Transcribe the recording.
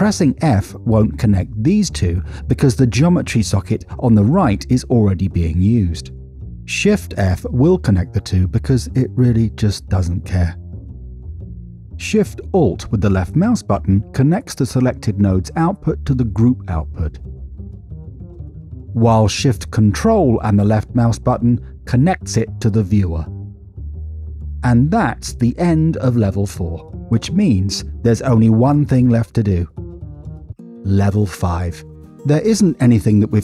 Pressing F won't connect these two because the geometry socket on the right is already being used. Shift F will connect the two because it really just doesn't care. Shift Alt with the left mouse button connects the selected node's output to the group output, while Shift Control and the left mouse button connects it to the viewer. And that's the end of level 4, which means there's only one thing left to do. Level 5. There isn't anything that we've